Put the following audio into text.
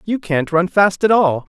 You can't run fast at all.